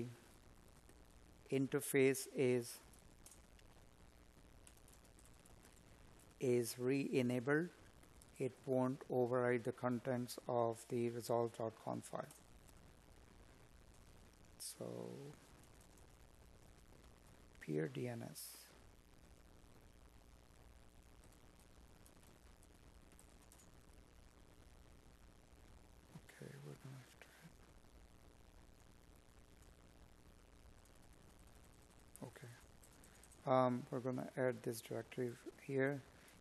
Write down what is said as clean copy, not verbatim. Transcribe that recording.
interface is re-enabled, it won't override the contents of the resolve.conf file. So peer DNS. Okay, we're going to have to we're going to add this directory here.